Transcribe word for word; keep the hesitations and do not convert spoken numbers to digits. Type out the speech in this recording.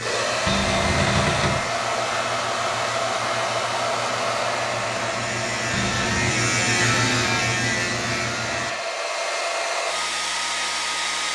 (no speech)